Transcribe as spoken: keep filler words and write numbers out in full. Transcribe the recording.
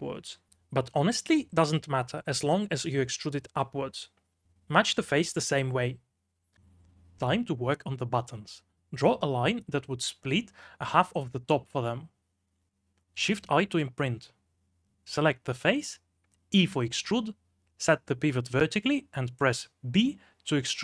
upwards. But honestly, doesn't matter as long as you extrude it upwards. Match the face the same way. Time to work on the buttons. Draw a line that would split a half of the top for them. Shift I to imprint. Select the face, E for extrude, set the pivot vertically and press B to extrude